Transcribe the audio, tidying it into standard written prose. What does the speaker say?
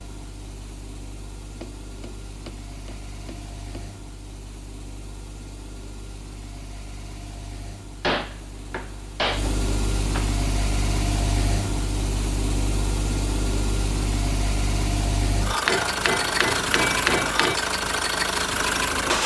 (no speech)